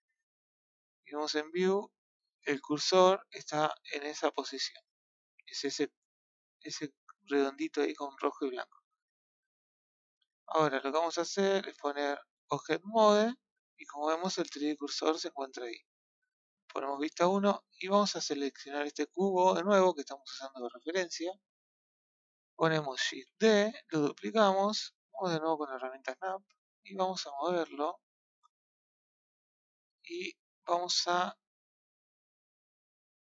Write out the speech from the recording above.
y vamos en View, el cursor está en esa posición, es ese redondito ahí con rojo y blanco. Ahora lo que vamos a hacer es poner Object Mode y como vemos el 3D cursor se encuentra ahí. Ponemos vista 1 y vamos a seleccionar este cubo de nuevo que estamos usando de referencia. Ponemos Shift D, lo duplicamos, vamos de nuevo con la herramienta Snap y vamos a moverlo y vamos a